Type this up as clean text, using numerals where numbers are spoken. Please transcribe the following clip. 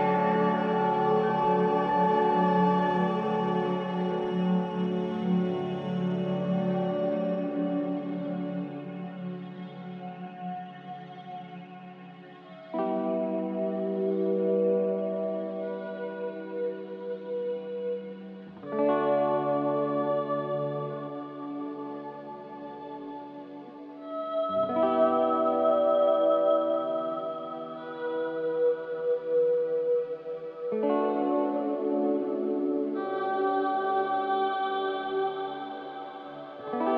(no speech)